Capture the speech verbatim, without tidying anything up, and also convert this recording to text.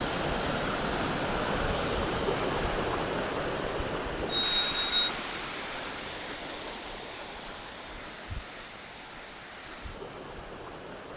(no speech)